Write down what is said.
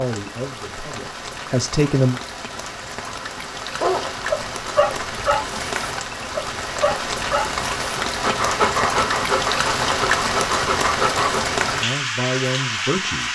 has taken him. By one's virtue.